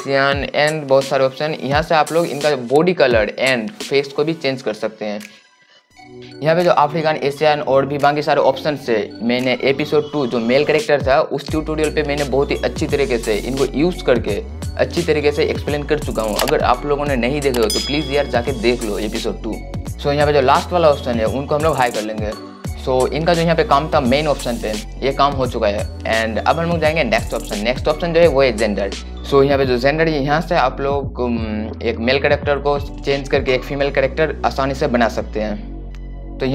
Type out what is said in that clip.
सियान एंड बहुत सारे ऑप्शन। यहाँ से आप लोग इनका बॉडी कलर एंड फेस को भी चेंज कर सकते हैं। यहाँ पे जो अफ्रीकन, एशियन और भी बाकी सारे ऑप्शन से मैंने एपिसोड 2 जो मेल कैरेक्टर था उस ट्यूटोरियल पे मैंने बहुत ही अच्छी तरीके से इनको यूज़ करके अच्छी तरीके से एक्सप्लेन कर चुका हूँ। अगर आप लोगों ने नहीं देखे हो तो प्लीज़ यार जाके देख लो एपिसोड 2। सो यहाँ पे जो लास्ट वाला ऑप्शन है उनको हम लोग हाई कर लेंगे। सो इनका जो यहाँ पे काम था मेन ऑप्शन पे ये काम हो चुका है। एंड अब हम लोग जाएंगे नेक्स्ट ऑप्शन। नेक्स्ट ऑप्शन जो है वो है जेंडर। सो यहाँ पे जो जेंडर है यहाँ से आप लोग एक मेल कैरेक्टर को चेंज करके एक फीमेल कैरेक्टर आसानी से बना सकते हैं।